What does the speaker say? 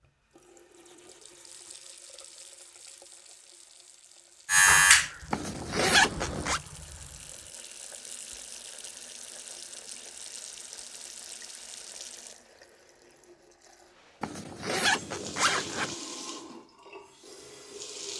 (no speech)